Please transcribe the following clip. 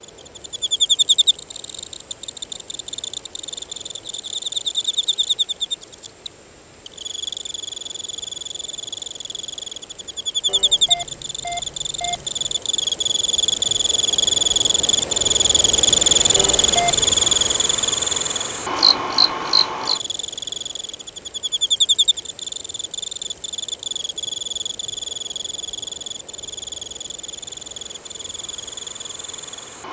(no speech)